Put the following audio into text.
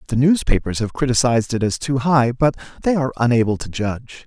The newspapers have criticized it as too high, but they are unable to judge.